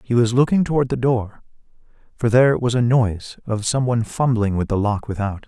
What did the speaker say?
He was looking toward the door, for there was a noise of someone fumbling with the lock without.